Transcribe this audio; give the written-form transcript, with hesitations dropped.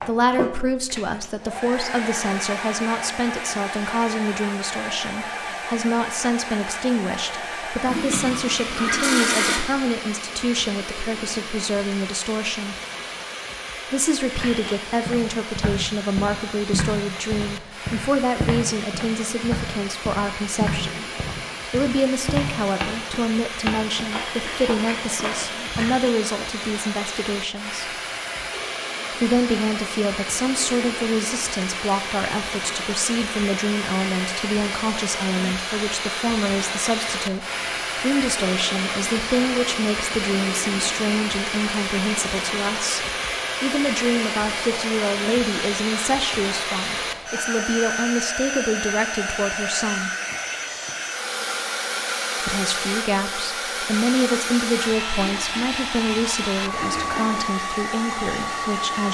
The latter proves to us that the force of the censor has not spent itself in causing the dream distortion, has not since been extinguished, but that his censorship continues as a permanent institution with the purpose of preserving the distortion. This is repeated with every interpretation of a markedly distorted dream, and for that reason attains a significance for our conception. It would be a mistake, however, to omit to mention, with fitting emphasis, another result of these investigations. We then began to feel that some sort of a resistance blocked our efforts to proceed from the dream element to the unconscious element for which the former is the substitute. Dream distortion is the thing which makes the dream seem strange and incomprehensible to us. Even the dream of our 50-year-old lady is an incestuous one, its libido unmistakably directed toward her son. It has few gaps, and many of its individual points might have been elucidated as to content through inquiry, which, as